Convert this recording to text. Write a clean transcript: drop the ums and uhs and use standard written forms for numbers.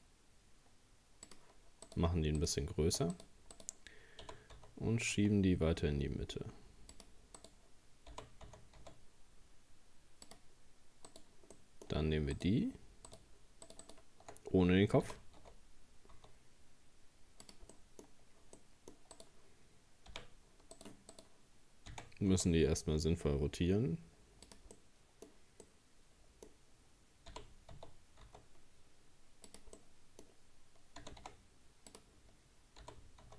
Machen die ein bisschen größer. Und schieben die weiter in die Mitte. Dann nehmen wir die. Ohne den Kopf. Müssen die erstmal sinnvoll rotieren.